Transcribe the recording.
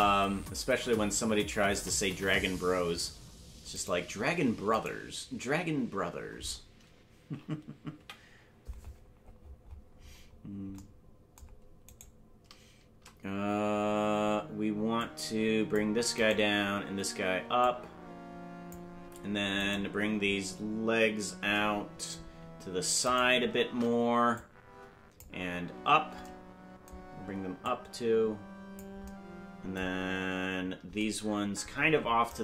Especially when somebody tries to say Dragon Bros. It's just like, Dragon Brothers. Dragon Brothers. We want to bring this guy down and this guy up. And then bring these legs out to the side a bit more. And up. Bring them up too. And then these ones kind of off to